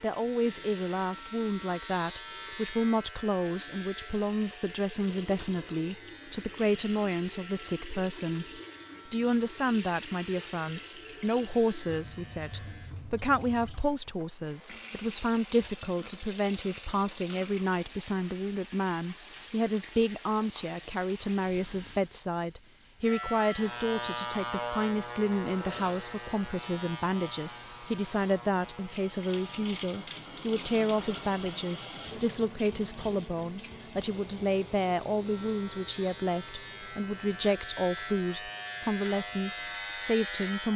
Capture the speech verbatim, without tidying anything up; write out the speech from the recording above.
There always is a last wound like that, which will not close and which prolongs the dressings indefinitely, to the great annoyance of the sick person. Do you understand that, my dear Franz? No horses, he said. But can't we have post horses? It was found difficult to prevent his passing every night beside the wounded man. He had his big armchair carried to Marius' bedside. He required his daughter to take the finest linen in the house for compresses and bandages. He decided that, in case of a refusal, he would tear off his bandages, dislocate his collarbone, that he would lay bare all the wounds which he had left, and would reject all food. Convalescence saved him from